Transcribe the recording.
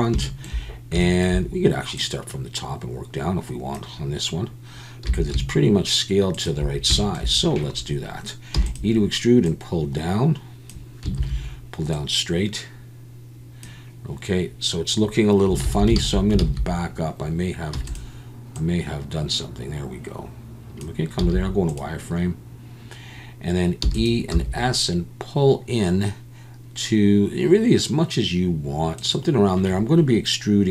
front. And we could actually start from the top and work down if we want on this one, because it's pretty much scaled to the right size. So let's do that. E to extrude and pull down straight. Okay, so it's looking a little funny, so I'm going to back up. I may have done something. There we go. Okay, come to there. I'll go into wireframe, and then E and S and pull in to really as much as you want, something around there. I'm going to be extruding